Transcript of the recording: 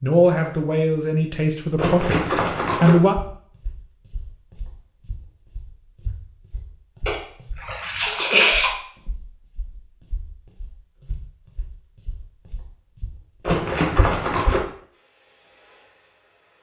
nor have the whales any taste for the profits, and the what?